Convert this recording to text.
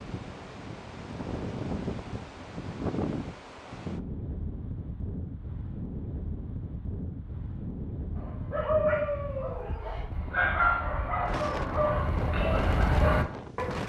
(no speech)